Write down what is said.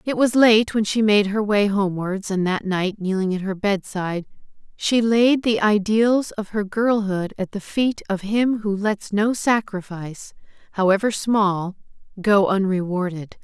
It was late when she made her way homewards, and that night, kneeling at her bedside, she laid the ideals of her girlhood at the feet of Him who lets no sacrifice, however small, go unrewarded.